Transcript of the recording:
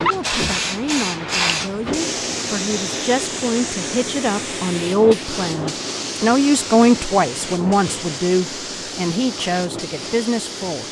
You'll put that ring on again, will you? For he was just going to hitch it up on the old plan. No use going twice when once would do, and he chose to get business forward.